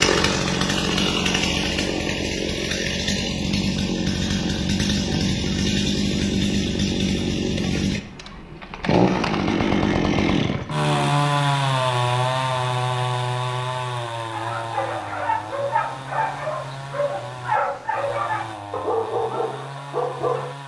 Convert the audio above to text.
(no speech)